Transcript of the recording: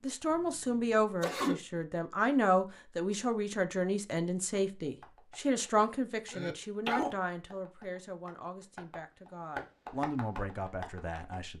The storm will soon be over, she assured them. I know that we shall reach our journey's end in safety. She had a strong conviction that she would not die until her prayers had won Augustine back to God. London will break up after that, I should